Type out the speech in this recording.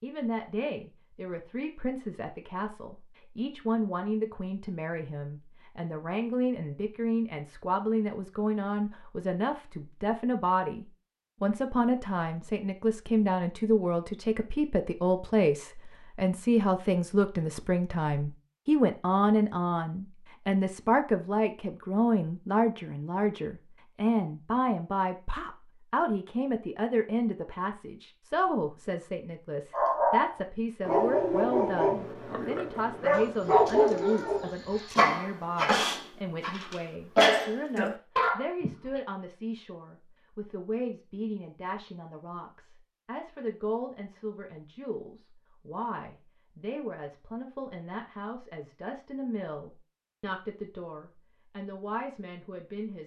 Even that day, there were 3 princes at the castle, each one wanting the queen to marry him, and the wrangling and bickering and squabbling that was going on was enough to deafen a body. Once upon a time, St. Nicholas came down into the world to take a peep at the old place and see how things looked in the springtime. He went on, and the spark of light kept growing larger and larger, and by, pop! Out he came at the other end of the passage. "So," says St. Nicholas, "that's a piece of work well done." Then he tossed the hazelnut under the roots of an oak tree nearby and went his way. Sure enough, there he stood on the seashore, with the waves beating and dashing on the rocks. As for the gold and silver and jewels, why, they were as plentiful in that house as dust in a mill. He knocked at the door, and the wise man who had been his